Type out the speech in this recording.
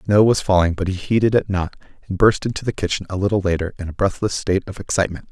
Noah was falling, but he heeded it not, and burst into the kitchen a little later in a breathless state of excitement.